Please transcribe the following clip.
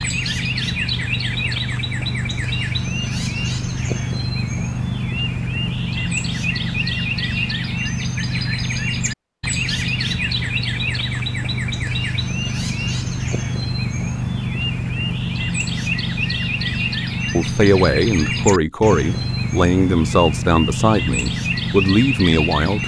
Fayaway and Kori laying themselves down beside me would leave me a while